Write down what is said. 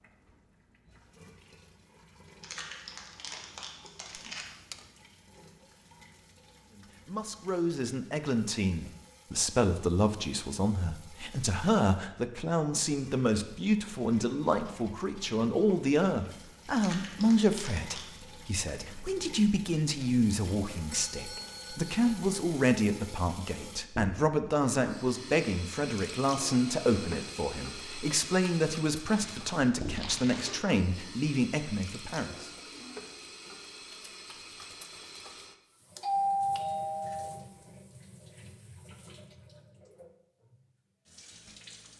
Musk rose is an eglantine. The spell of the love juice was on her, and to her the clown seemed the most beautiful and delightful creature on all the earth. Monsieur Fred, he said, when did you begin to use a walking stick? The cab was already at the park gate, and Robert Darzac was begging Frederick Larsen to open it for him, explaining that he was pressed for time to catch the next train leaving Epinay for Paris.